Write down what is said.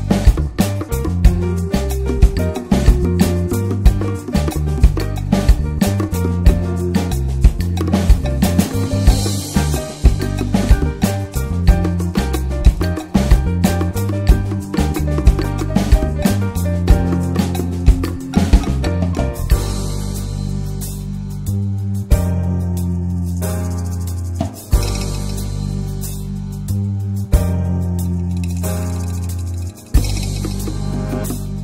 (no speech)